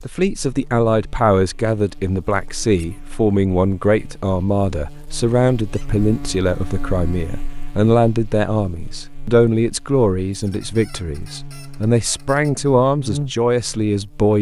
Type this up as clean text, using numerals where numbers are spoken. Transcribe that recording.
The fleets of the Allied powers gathered in the Black Sea, forming one great armada, surrounded the peninsula of the Crimea and landed their armies, and only its glories and its victories, and they sprang to arms as joyously as boys